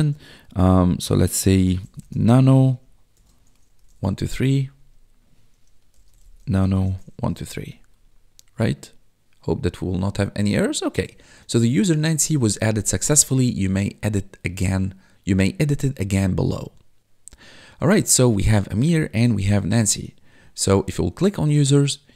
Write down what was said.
So let's say nano 1, 2, 3, nano 1, 2, 3, right? Hope that we will not have any errors. Okay, so the user 9C was added successfully. You may edit again. You may edit it again below. All right, so we have Amir and we have Nancy. So if you'll click on users,